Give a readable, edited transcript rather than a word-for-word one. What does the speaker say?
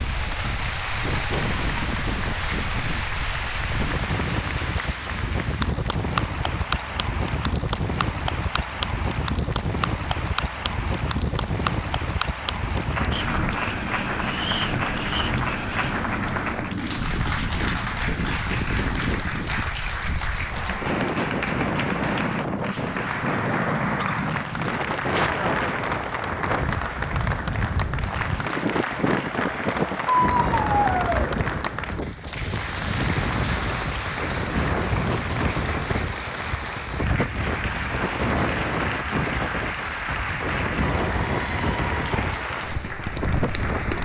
(no speech)